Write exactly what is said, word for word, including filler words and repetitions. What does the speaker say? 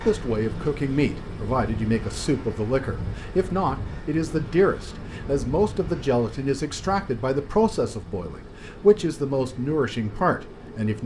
Best way of cooking meat, provided you make a soup of the liquor. If not, it is the dearest, as most of the gelatin is extracted by the process of boiling, which is the most nourishing part, and if